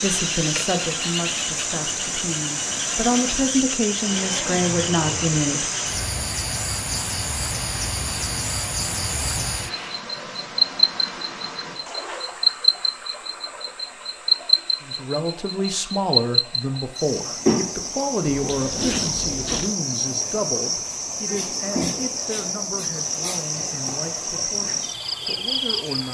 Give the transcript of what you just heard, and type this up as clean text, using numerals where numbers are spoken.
This has been a subject much discussed between them, but on the present occasion Miss Grey would not be moved. Relatively smaller than before. If the quality or efficiency of rooms is doubled, it is as if their number had grown in like proportion. But whether or not